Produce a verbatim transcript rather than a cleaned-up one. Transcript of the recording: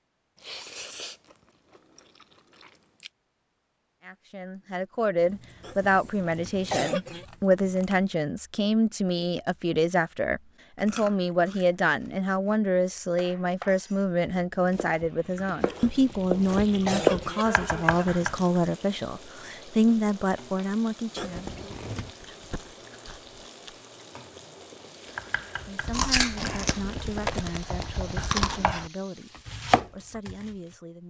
action had occurred without premeditation with his intentions came to me a few days after and told me what he had done and how wondrously my first movement had coincided with his own. Some people, ignoring the natural causes of all that is called artificial, think that but for an unlucky chance they sometimes affect not to recognize actual distinctions and abilities, or study enviously the